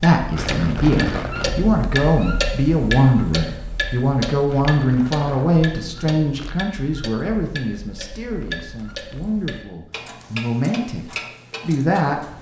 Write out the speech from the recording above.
That is the idea. You want to go and be a wanderer. You want to go wandering far away to strange countries where everything is mysterious and wonderful and romantic. Do that,